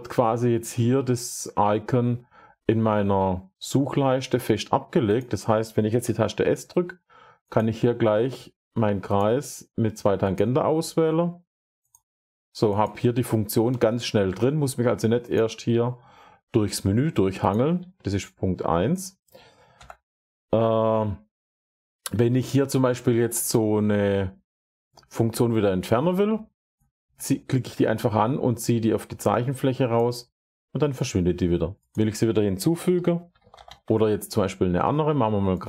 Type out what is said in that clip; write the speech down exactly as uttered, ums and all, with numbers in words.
quasi jetzt hier das Icon in meiner Suchleiste fest abgelegt. Das heißt, wenn ich jetzt die Taste S drücke, kann ich hier gleich meinen Kreis mit zwei Tangenten auswählen. So, habe hier die Funktion ganz schnell drin, muss mich also nicht erst hier durchs Menü durchhangeln. Das ist Punkt eins. Äh, wenn ich hier zum Beispiel jetzt so eine Funktion wieder entfernen will, klicke ich die einfach an und ziehe die auf die Zeichenfläche raus und dann verschwindet die wieder. Will ich sie wieder hinzufügen oder jetzt zum Beispiel eine andere, machen wir mal